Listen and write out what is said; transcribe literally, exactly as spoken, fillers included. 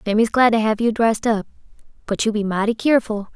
Demi's glad to have you dressed up, but you be mighty careful.